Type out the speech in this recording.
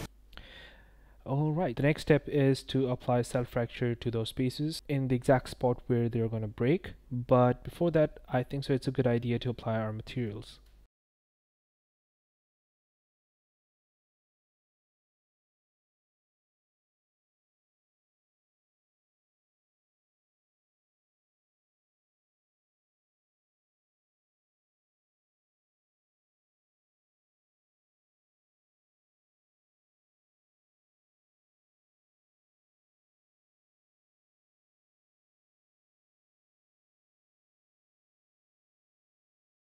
Alright, the next step is to apply self-fracture to those pieces in the exact spot where they're going to break. But before that, I think so it's a good idea to apply our materials.